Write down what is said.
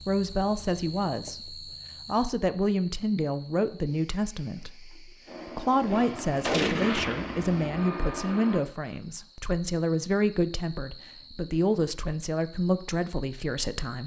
Rosebell says he was. Also that William Tyndale wrote the New Testament. Claude White says a glacier is a man who puts in window frames. Twin Sailor was very good-tempered, but the oldest Twin Sailor can look dreadfully fierce at times.